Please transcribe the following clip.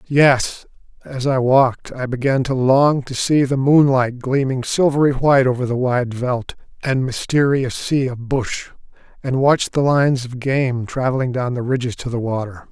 Yes, as I walked, I began to long to see the moonlight gleaming silvery white over the wide veldt and mysterious sea of bush, and watch the lines of game traveling down the ridges to the water.